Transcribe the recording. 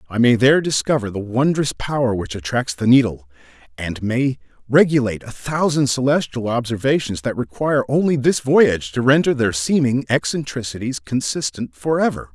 I may there discover the wondrous power which attracts the needle, and may regulate 1,000 celestial observations that require only this voyage to render their seeming eccentricities consistent forever.